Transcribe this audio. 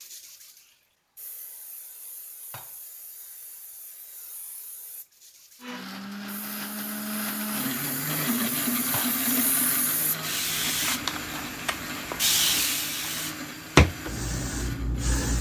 (no speech)